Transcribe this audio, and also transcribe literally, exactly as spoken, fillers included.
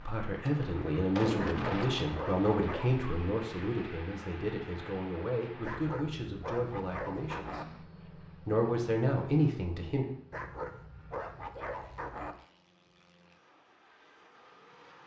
Potter evidently in a miserable condition, while nobody came to him nor saluted him as they did at his going away with good wishes of joyful acclamations. Nor was there now anything to hinder